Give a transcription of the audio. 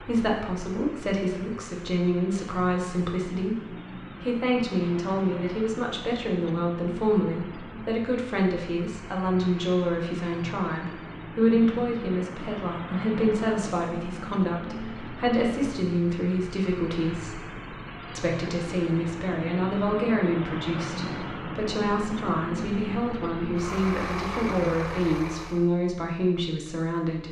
"Is that possible?" said his looks of genuine surprised simplicity. He thanked me and told me that he was much better in the world than formerly, that a good friend of his, a London jeweller of his own tribe, who had employed him as a peddler and had been satisfied with his conduct, had assisted him through his difficulties. Expected to see in Miss Berry another vulgarian produced, but to our surprise we beheld one who seemed of a different order of beings from those by whom she was surrounded.